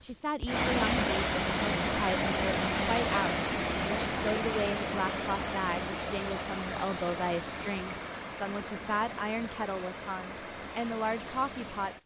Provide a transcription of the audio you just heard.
She sat easily on the beach with the horses tied under quite out, while she floated away in the black cloth bag which dangled from her elbow by its strings, on which a fat iron kettle was hung, and a large coffee pot